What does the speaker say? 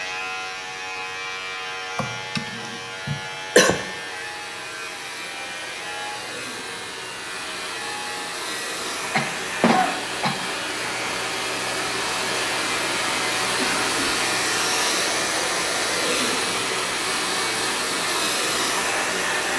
(no speech)